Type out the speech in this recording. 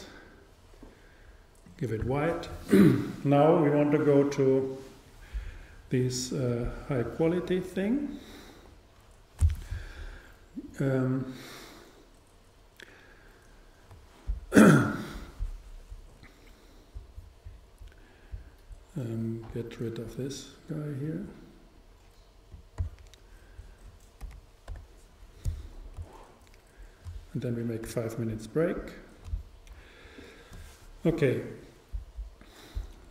give it white. Now we want to go to this high quality thing. Get rid of this guy here. And then we make 5 minutes break. Okay,